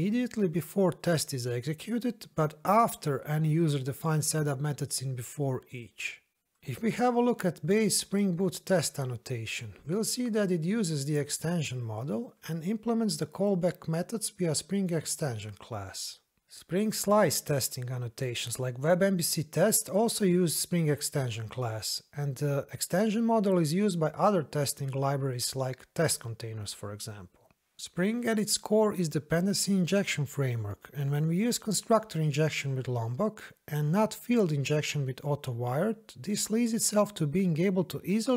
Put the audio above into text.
immediately before test is executed, but after any user-defined setup method seen before each. If we have a look at base Spring Boot test annotation, we'll see that it uses the extension model and implements the callback methods via Spring Extension class. Spring Slice testing annotations like WebMVC test also use Spring Extension class, and the extension model is used by other testing libraries like test containers, for example. Spring at its core is dependency injection framework, and when we use constructor injection with Lombok and not field injection with AutoWired, this leads itself to being able to easily